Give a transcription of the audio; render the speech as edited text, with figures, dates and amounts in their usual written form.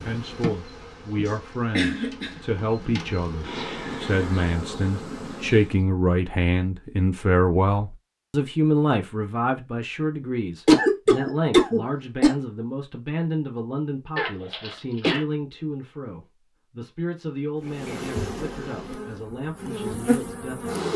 Henceforth, we are friends to help each other, said Manston, shaking a right hand in farewell. Of human life revived by sure degrees, and at length large bands of the most abandoned of a London populace were seen reeling to and fro. The spirits of the old man again flickered up, as a lamp which is near its death